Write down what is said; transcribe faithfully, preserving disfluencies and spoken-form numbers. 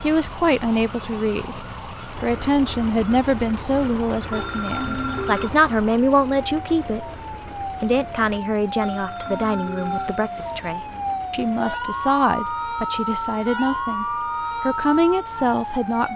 He was quite unable to read. Her attention had never been so little at her command. Like as not, her mammy won't let you keep it. And Aunt Connie hurried Jenny off to the dining room with the breakfast tray. She must decide, but she decided nothing. Her coming itself had not